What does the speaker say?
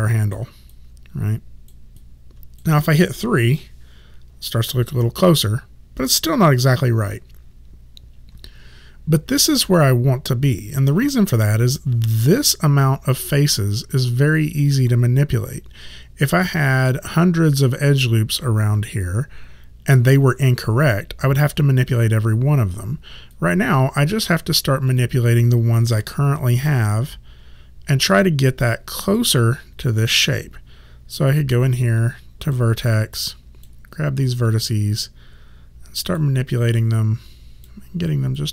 handle, right? Now if I hit 3, it starts to look a little closer, but it's still not exactly right. But this is where I want to be, and the reason for that is this amount of faces is very easy to manipulate. If I had hundreds of edge loops around here and they were incorrect, I would have to manipulate every one of them. Right now, I just have to start manipulating the ones I currently have and try to get that closer to this shape. So I could go in here to vertex, grab these vertices, and start manipulating them, and getting them just